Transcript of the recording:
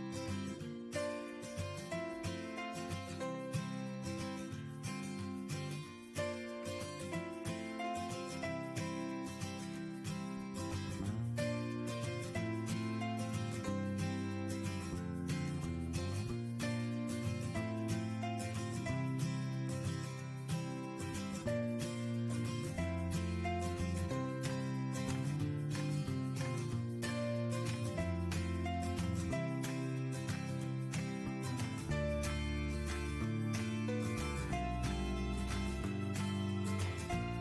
(no speech)